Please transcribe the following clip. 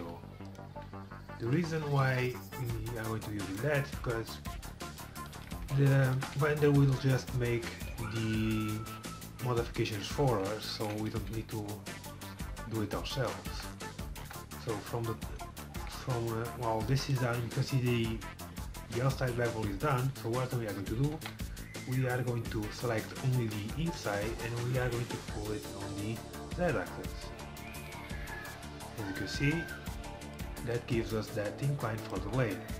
The reason why we are going to use that because the binder will just make the modifications for us, so we don't need to do it ourselves. So well, this is done. You can see the outside bevel is done. So what we are going to do, we are going to select only the inside and we are going to pull it on the Z-axis. As you can see, that gives us that incline for the blade.